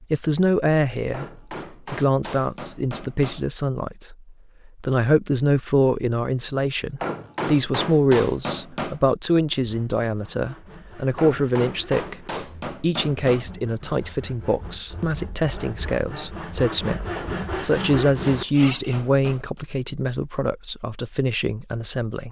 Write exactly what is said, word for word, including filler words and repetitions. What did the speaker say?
If there's no air here, he glanced out into the pitiless sunlight, then I hope there's no flaw in our insulation. These were small reels, about two inches in diameter and a quarter of an inch thick, each encased in a tight-fitting box. Automatic testing scales, said Smith, such as, as is used in weighing complicated metal products after finishing and assembling.